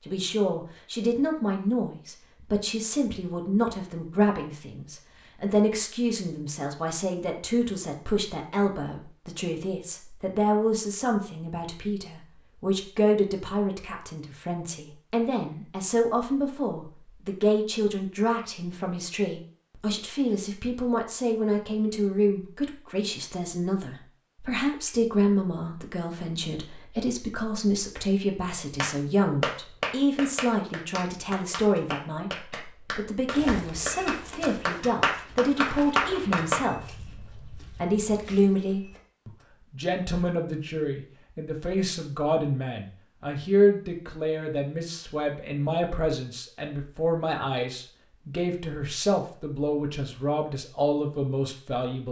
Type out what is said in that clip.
To be sure, she did not mind noise, but she simply would not have them grabbing things, and then excusing themselves by saying that Tootles had pushed their elbow. The truth is that there was a something about Peter which goaded the pirate captain to frenzy. And then, as so often before, the gay children dragged him from his tree. I should feel as if people might say when I came into a room, "Good gracious, there's another." "Perhaps, dear Grandmamma," the girl ventured, "it is because Miss Octavia Bassett is so young." Even slightly tried to tell a story that night, but the beginning was so fearfully dull that it appalled even himself, and he said gloomily, "Gentlemen of the jury, in the face of God and man, I here declare that Mrs. Webb, in my presence and before my eyes, gave to herself the blow which has robbed us all of a most valuable